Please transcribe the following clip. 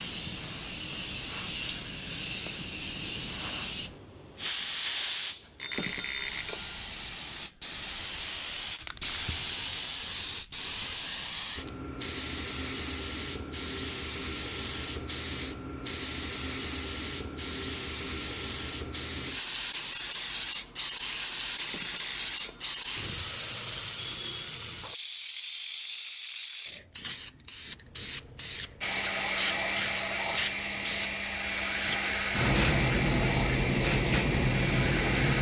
(no speech)